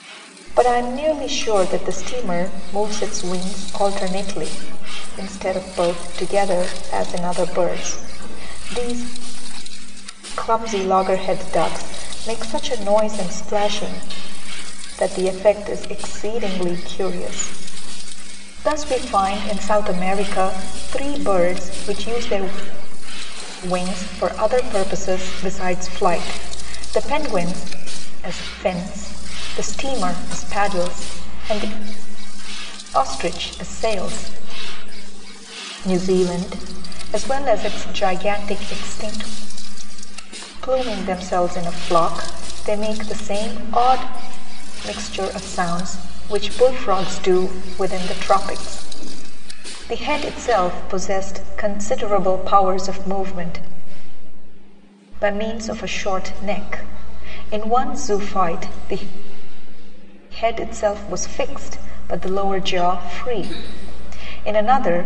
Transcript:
But I am nearly sure that the steamer moves its wings alternately, instead of both together as in other birds. These clumsy loggerhead ducks make such a noise and splashing that the effect is exceedingly curious. Thus we find in South America 3 birds which use their wings for other purposes besides flight. The penguins as fins, the steamer as paddles, and the ostrich as sails. New Zealand, as well as its gigantic extinct, pluming themselves in a flock, they make the same odd mixture of sounds which bullfrogs do within the tropics. The head itself possessed considerable powers of movement by means of a short neck. In one zoo fight, the head itself was fixed, but the lower jaw free. In another,